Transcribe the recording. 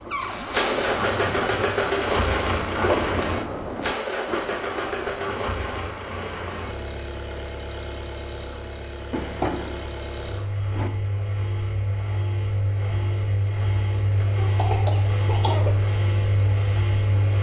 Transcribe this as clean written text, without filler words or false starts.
(no speech)